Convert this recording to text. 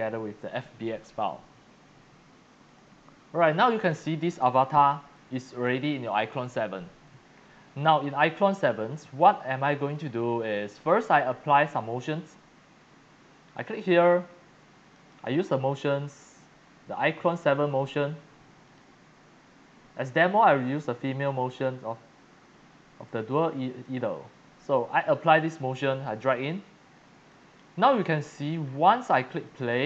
together with the FBX file. Alright, now you can see this avatar is already in your iClone 7. Now in iClone 7, what am I going to do is, first I apply some motions. I click here, I use the motions, the iClone 7 motion. As demo, I will use the female motion of the dual idol. So I apply this motion, I drag in. Now you can see once I click play,